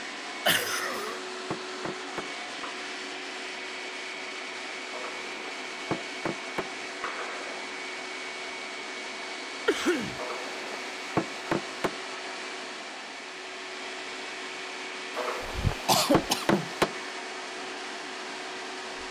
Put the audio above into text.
(no speech)